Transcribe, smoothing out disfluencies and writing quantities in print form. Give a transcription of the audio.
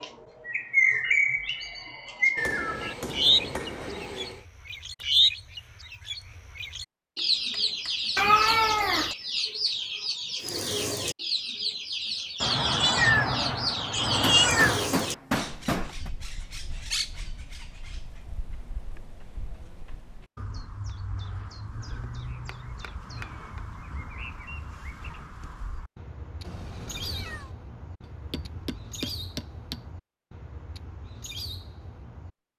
(no speech)